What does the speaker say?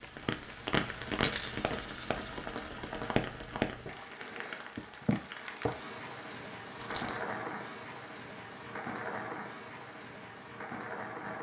(no speech)